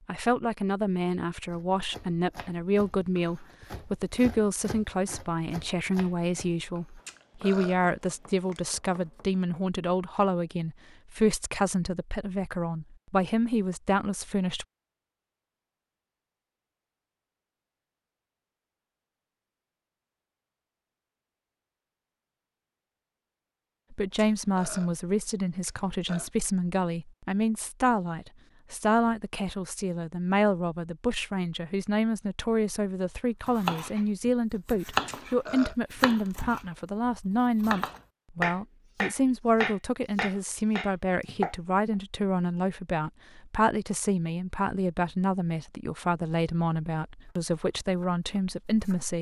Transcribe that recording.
I felt like another man after a wash, a nip and a real good meal, with the two girls sitting close by and chattering away as usual. Here we are at this devil-discovered, demon-haunted old hollow again, first cousin to the pit of Acheron. By him he was doubtless furnished but James Marston was arrested in his cottage in Specimen Gully. I mean Starlight. Starlight the cattle stealer, the mail robber, the bush ranger, whose name is notorious over the 3 colonies and New Zealand to boot, your intimate friend and partner for the last 9 months. Well, it seems Warrigal took it into his semi-barbaric head to ride into Turon and loaf about, partly to see me and partly about another matter that your father laid him on about, of which they were on terms of intimacy.